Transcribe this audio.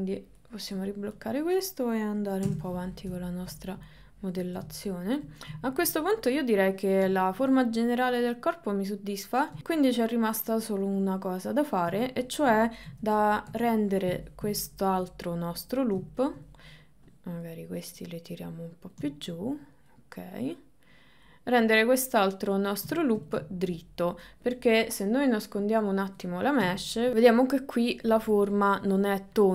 Quindi possiamo ribloccare questo e andare un po' avanti con la nostra modellazione. A questo punto io direi che la forma generale del corpo mi soddisfa, quindi c'è rimasta solo una cosa da fare, e cioè da rendere quest'altro nostro loop. Magari questi li tiriamo un po' più giù, ok? Rendere quest'altro nostro loop dritto, perché se noi nascondiamo un attimo la mesh, vediamo che qui la forma non è tonda,